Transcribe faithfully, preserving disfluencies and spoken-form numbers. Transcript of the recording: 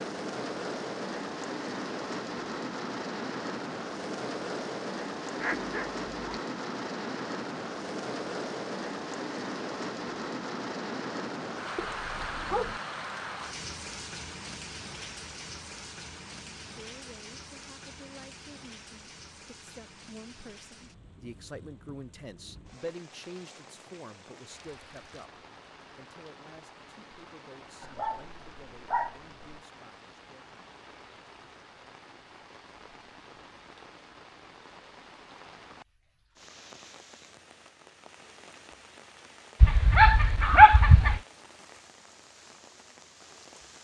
The excitement grew intense. Betting changed its form, but was still kept up, until at last two paper boats seemed blended together in one big spot which broke up.